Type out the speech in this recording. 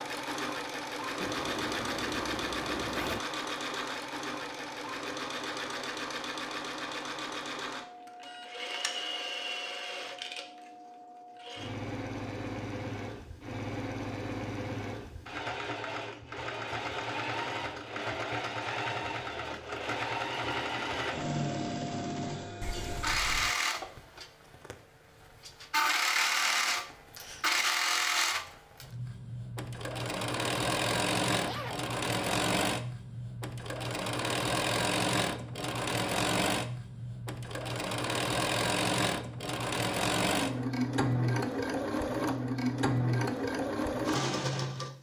(no speech)